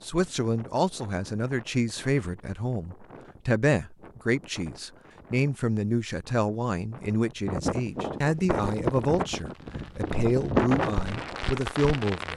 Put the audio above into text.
Switzerland also has another cheese favorite at home, Thabin grape cheese, named from the Neuchâtel wine in which it is aged. Had the eye of a vulture, a pale blue eye with a film over it.